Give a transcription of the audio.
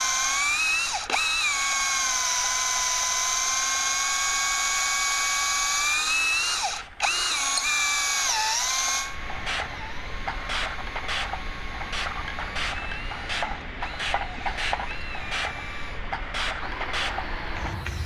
(no speech)